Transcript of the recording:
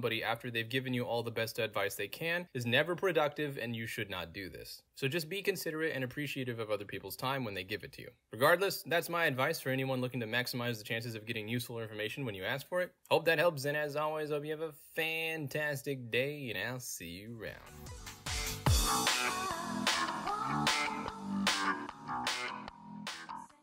somebody after they've given you all the best advice they can is never productive, and you should not do this. So just be considerate and appreciative of other people's time when they give it to you. Regardless, that's my advice for anyone looking to maximize the chances of getting useful information when you ask for it. Hope that helps, and as always, hope you have a fantastic day, and I'll see you around.